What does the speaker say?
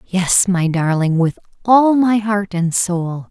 Yes, my darling, with all my heart and soul.